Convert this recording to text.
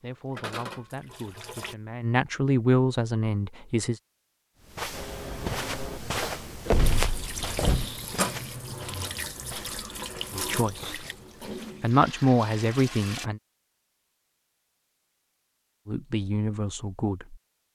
Therefore the love of that good which a man naturally wills as an end is his choice, and much more has everything an absolutely universal good.